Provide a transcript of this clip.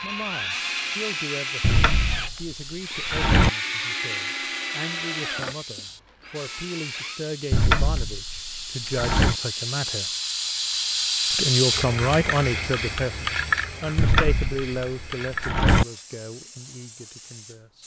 Mama, he'll do everything. He has agreed to everything, she said, angry with her mother for appealing to Sergei Ivanovich to judge in such a matter. And you'll come right on it, said the peasant, unmistakably loath to let the travellers go and eager to converse.